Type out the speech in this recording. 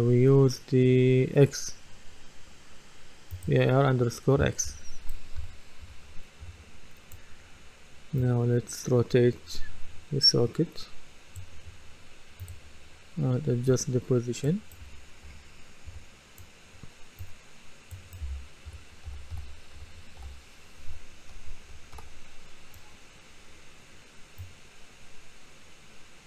we use the x var_x. Now let's rotate the socket and adjust the position.